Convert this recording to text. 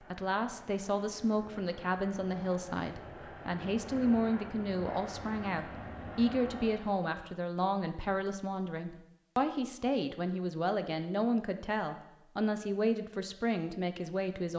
At last they saw the smoke from the cabins on the hillside, and hastily mooring the canoe all sprang out, eager to be at home after their long and perilous wandering. Why he stayed when he was well again no one could tell, unless he waited for spring to make his way to his own